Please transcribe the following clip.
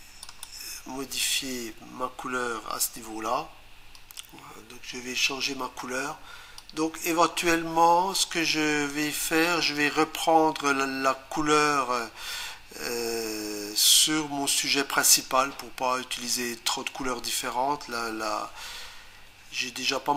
modifier ma couleur à ce niveau-là. Voilà, donc je vais changer ma couleur. Donc éventuellement, ce que je vais faire, je vais reprendre la couleur sur mon sujet principal pour pas utiliser trop de couleurs différentes. Là j'ai déjà pas